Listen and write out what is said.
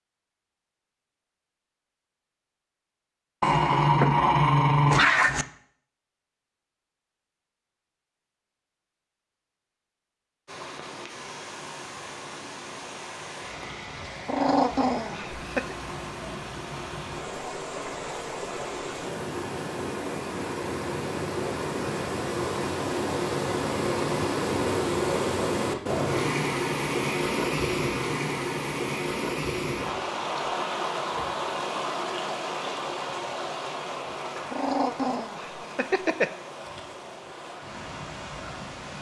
(no speech)